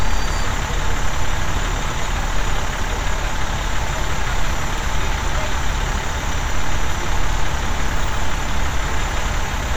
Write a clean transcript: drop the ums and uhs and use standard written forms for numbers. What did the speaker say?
(no speech)